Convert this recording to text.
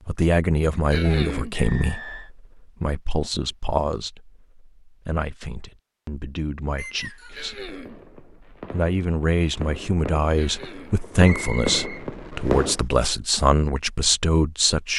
But the agony of my wound overcame me. My pulses paused, and I fainted and bedewed my cheeks. And I even raised my humid eyes with thankfulness towards the blessed sun which bestowed such